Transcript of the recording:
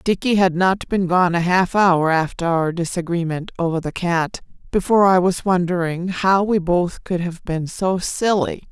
Dickie had not been gone a half-hour after our disagreement over the cat before I was wondering how we both could have been so silly.